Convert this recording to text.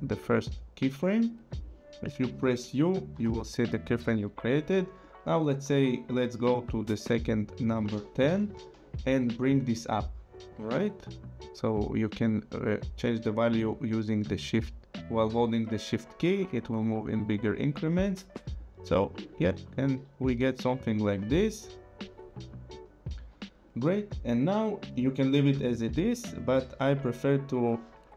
the first keyframe. If you press U, you will see the keyframe you created. Now let's go to the second number 10 and bring this up. Right, so you can change the value using the shift. While holding the shift key, it will move in bigger increments. So yeah, and we get something like this. Great. And now you can leave it as it is, but I prefer to